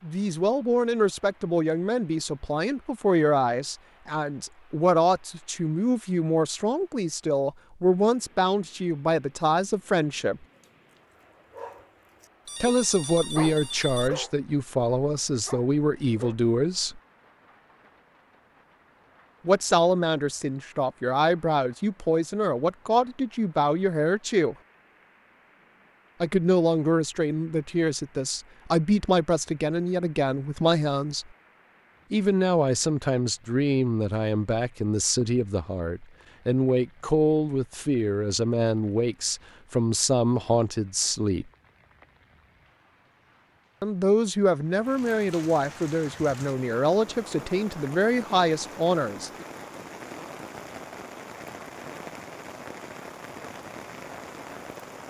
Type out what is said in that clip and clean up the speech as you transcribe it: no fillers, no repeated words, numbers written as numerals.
these well-born and respectable young men be suppliant before your eyes, and what ought to move you more strongly still were once bound to you by the ties of friendship. Tell us of what we are charged, that you follow us as though we were evildoers. What salamander singed off your eyebrows, you poisoner? What god did you bow your hair to? I could no longer restrain the tears at this. I beat my breast again and yet again with my hands. Even now I sometimes dream that I am back in the city of the heart, and wake cold with fear as a man wakes from some haunted sleep. And those who have never married a wife, or those who have no near relatives, attain to the very highest honors.